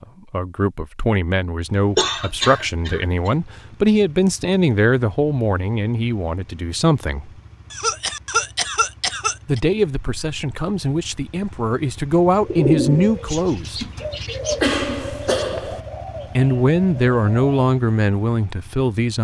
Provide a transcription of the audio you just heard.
a group of 20 men was no obstruction to anyone, but he had been standing there the whole morning and he wanted to do something. The day of the procession comes in which the emperor is to go out in his new clothes. And when there are no longer men willing to fill these